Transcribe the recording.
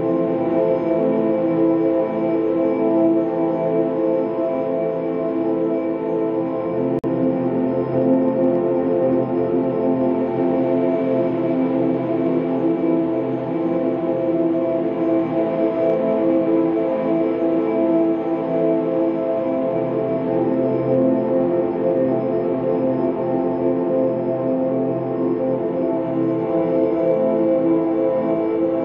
(no speech)